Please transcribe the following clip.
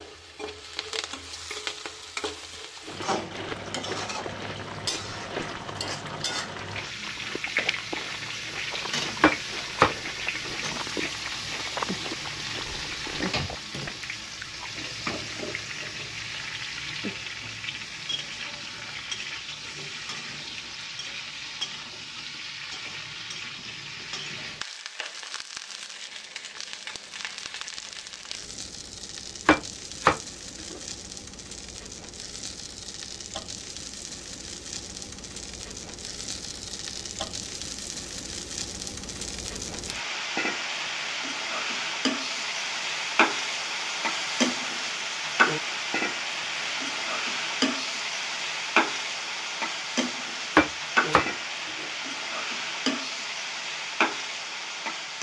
(no speech)